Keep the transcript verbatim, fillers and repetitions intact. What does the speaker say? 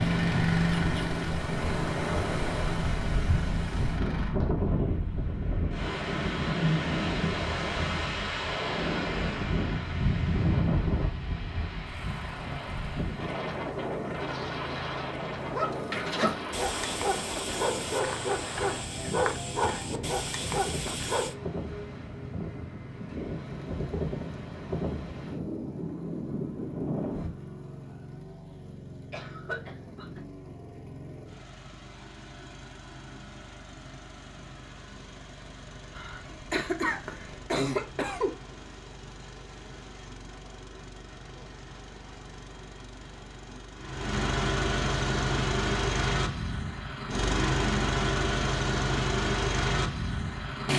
(no speech)